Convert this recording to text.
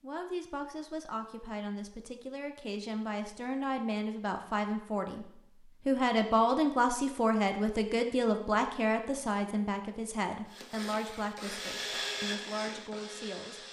One of these boxes was occupied on this particular occasion by a stern-eyed man of about 45, who had a bald and glossy forehead with a good deal of black hair at the sides and back of his head, and large black whiskers, and with large gold seals,